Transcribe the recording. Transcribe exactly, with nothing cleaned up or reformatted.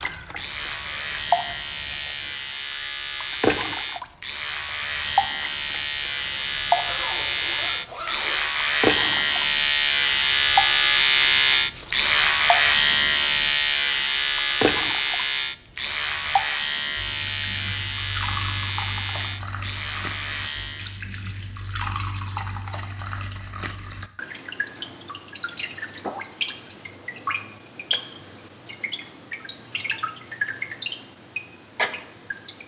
(no speech)